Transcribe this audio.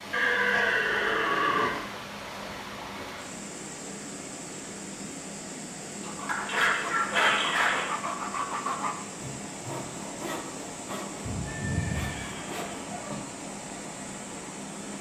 (no speech)